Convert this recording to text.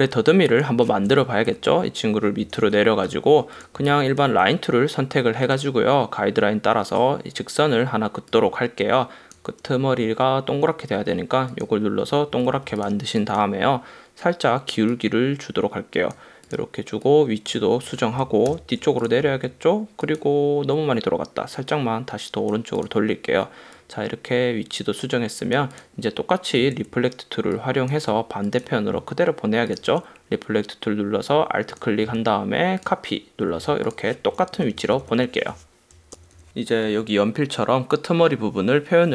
더듬이를 한번 만들어 봐야겠죠. 이 친구를 밑으로 내려가지고 그냥 일반 라인 툴을 선택을 해가지고요. 가이드라인 따라서 이 직선을 하나 긋도록 할게요. 끄트머리가 동그랗게 돼야 되니까 이걸 눌러서 동그랗게 만드신 다음에요. 살짝 기울기를 주도록 할게요. 이렇게 주고 위치도 수정하고 뒤쪽으로 내려야겠죠. 그리고 너무 많이 돌아갔다. 살짝만 다시 더 오른쪽으로 돌릴게요. 자, 이렇게 위치도 수정했으면 이제 똑같이 리플렉트 툴을 활용해서 반대편으로 그대로 보내야겠죠. 리플렉트 툴 눌러서 Alt 클릭한 다음에 카피 눌러서 이렇게 똑같은 위치로 보낼게요. 이제 여기 연필처럼 끄트머리 부분을 표현을